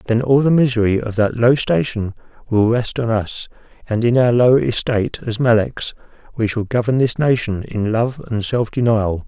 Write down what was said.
then all the misery of that low station will rest on us, and in our low estate as Meleks we shall govern this nation in love and self-denial,